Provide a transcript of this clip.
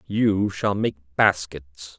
You shall make baskets.